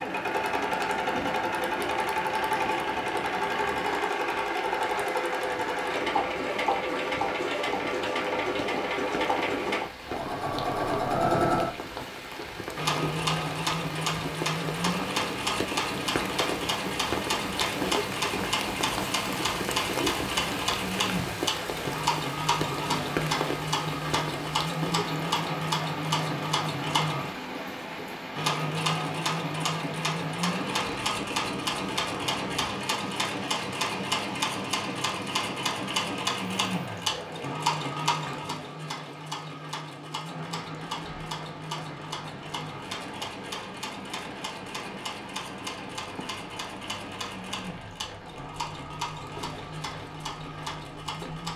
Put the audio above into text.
(no speech)